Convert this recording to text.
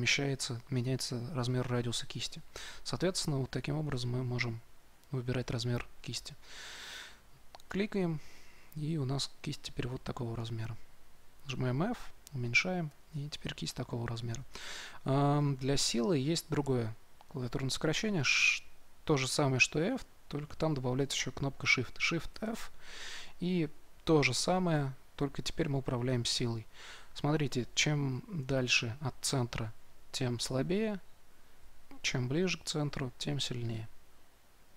меняется размер радиуса кисти. Соответственно, вот таким образом мы можем выбирать размер кисти. Кликаем, и у нас кисть теперь вот такого размера. Нажимаем F, уменьшаем, и теперь кисть такого размера. Для силы есть другое клавиатурное сокращение, то же самое, что F, только там добавляется еще кнопка Shift. Shift F, и то же самое, только теперь мы управляем силой. Смотрите, чем дальше от центра, тем слабее, чем ближе к центру, тем сильнее.